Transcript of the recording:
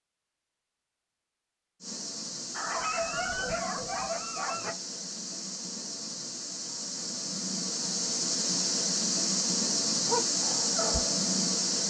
(no speech)